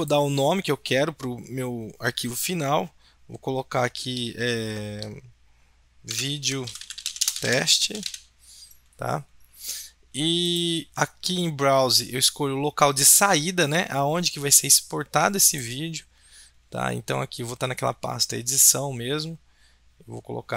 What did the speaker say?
Vou dar o nome que eu quero para o meu arquivo final. Vou colocar aqui vídeo teste, tá? E aqui em Browse eu escolho o local de saída, né? Aonde que vai ser exportado esse vídeo, tá? Então aqui eu vou estar naquela pasta edição mesmo. Eu vou colocar